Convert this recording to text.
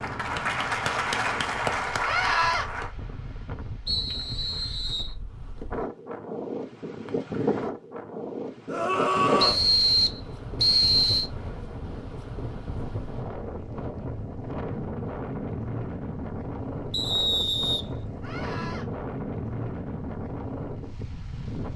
(no speech)